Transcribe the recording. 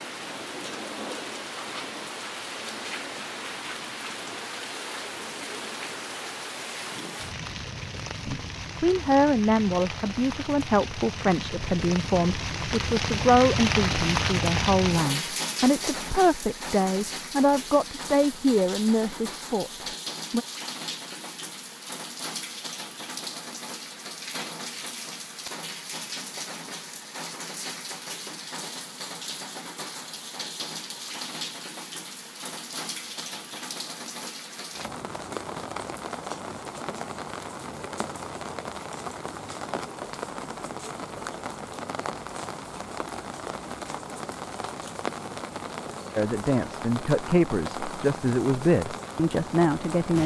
Between her and Nan Wallace a beautiful and helpful friendship had been formed, which was to grow and deepen through their whole life. And it's a perfect day, and I've got to stay here and nurse his foot. That danced and cut capers, just as it was bid. Just now to getting a